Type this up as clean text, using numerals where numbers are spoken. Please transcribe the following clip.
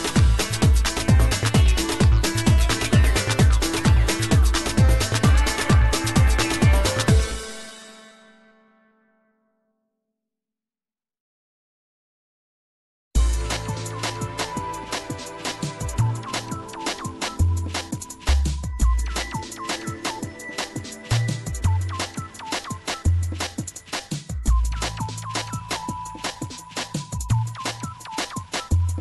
(no speech)